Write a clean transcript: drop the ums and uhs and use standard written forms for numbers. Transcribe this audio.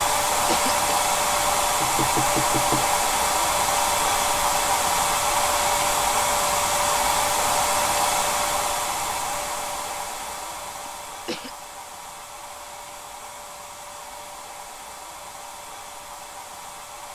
(no speech)